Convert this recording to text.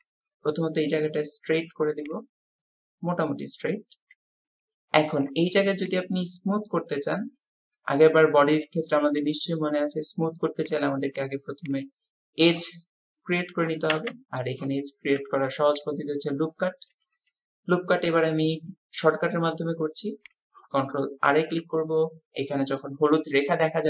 প্রথমত এই জায়গাটা স্ট্রেট করে দিব, মোটামুটি স্ট্রেট। এখন এই জায়গায় যদি আপনি স্মুথ করতে চান, আগেরবার বডির ক্ষেত্রে আমাদের নিশ্চয়ই মনে আছে স্মুথ করতে চাইলে আমাদেরকে আগে প্রথমে এজ ক্রিয়েট করে নিতে হবে। আর এখানে এজ ক্রিয়েট করার সহজ পদ্ধতি হচ্ছে লুপ কাট। লুপ কাট এবার আমি শর্টকাটের মাধ্যমে করছি। কন্ট্রোল আর এ ক্লিক করব। এখানে যখন হলুদ রেখা দেখা যাবে